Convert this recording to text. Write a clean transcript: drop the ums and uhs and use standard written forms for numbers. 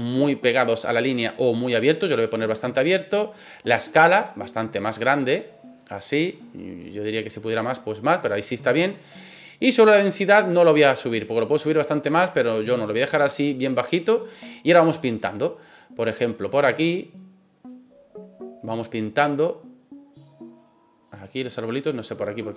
muy pegados a la línea o muy abiertos. Yo lo voy a poner bastante abierto. La escala, bastante más grande, así. Yo diría que si pudiera más, pues más, pero ahí sí está bien. Y sobre la densidad no lo voy a subir, porque lo puedo subir bastante más, pero yo no, lo voy a dejar así bien bajito. Y ahora vamos pintando. Por ejemplo, por aquí vamos pintando. Aquí los arbolitos, no sé por aquí, porque